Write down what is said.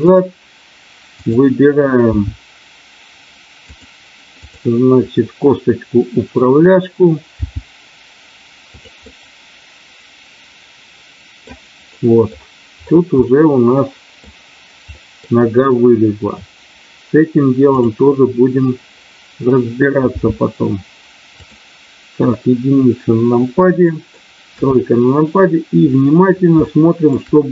назад выбираем, значит, косточку управляшку. Вот. Тут уже у нас нога вылезла. С этим делом тоже будем разбираться потом. Так, единица на нампаде, тройка на нампаде, и внимательно смотрим, чтобы